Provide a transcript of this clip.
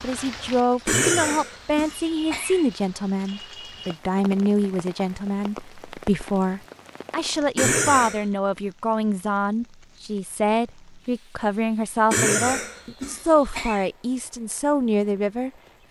But as he drove, he could not help fancying he had seen the gentleman, for Diamond knew he was a gentleman, before. "I shall let your father know of your goings-on," she said, recovering herself a little. So far east and so near the river,